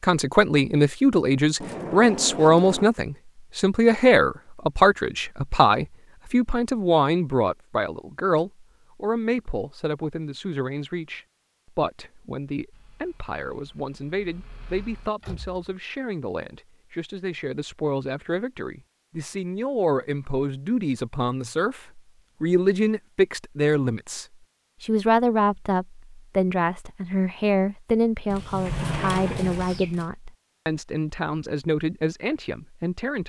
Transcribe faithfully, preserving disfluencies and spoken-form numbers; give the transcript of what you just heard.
Consequently, in the feudal ages, rents were almost nothing. Simply a hare, a partridge, a pie, a few pints of wine brought by a little girl, or a maypole set up within the suzerain's reach. But when the empire was once invaded, they bethought themselves of sharing the land, just as they share the spoils after a victory. The seigneur imposed duties upon the serf. Religion fixed their limits. She was rather wrapped up than dressed, and her hair, thin and pale colored, was tied in a ragged knot. Fenced in towns as noted as Antium and Tarentum.